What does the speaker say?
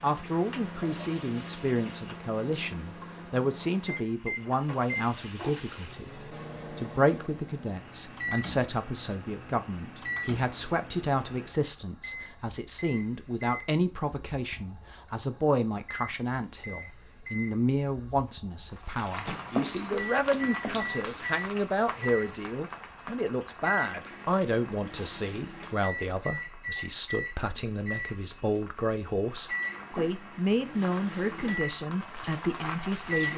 After all the preceding experience of the coalition, there would seem to be but one way out of the difficulty: to break with the Cadets and set up a Soviet government. He had swept it out of existence, as it seemed, without any provocation, as a boy might crush an ant-hill, in the mere wantonness of power. You see the revenue cutters hanging about here a deal, and it looks bad. I don't want to see, growled the other, as he stood patting the neck of his old grey horse. Made known her condition at the anti-slavery